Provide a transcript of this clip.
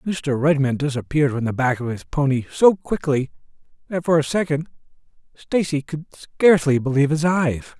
Mr. Redmond disappeared from the back of his pony so quickly that for a second Stacy could scarcely believe his eyes.